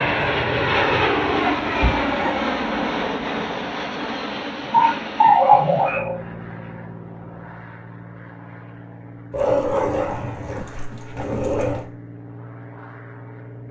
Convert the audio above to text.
(no speech)